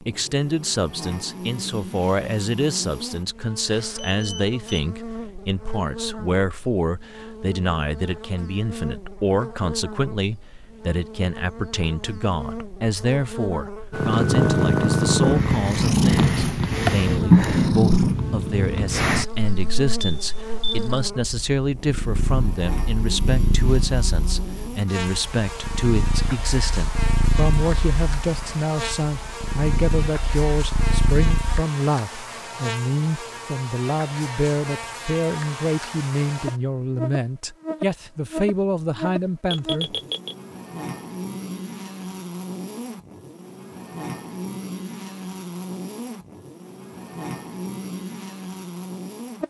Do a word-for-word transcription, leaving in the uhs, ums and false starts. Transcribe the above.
Extended substance, insofar as it is substance, consists, as they think, in parts, wherefore they deny that it can be infinite, or, consequently, that it can appertain to God. As therefore God's intellect is the sole cause of things, namely, both of their essence and existence, it must necessarily differ from them in respect to its essence, and in respect to its existence. From what you have just now sung, I gather that yours spring from love, I mean from the love you bear that fair and great you named in your lament. Yet the fable of the hind and panther